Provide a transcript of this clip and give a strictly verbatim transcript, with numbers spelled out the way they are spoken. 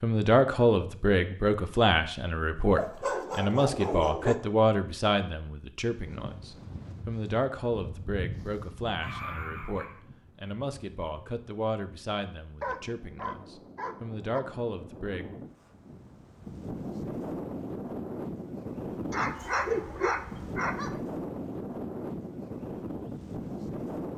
From the dark hull of the brig broke a flash and a report, and a musket ball cut the water beside them with a chirping noise. From the dark hull of the brig broke a flash and a report, and a musket ball cut the water beside them with a chirping noise. From the dark hull of the brig...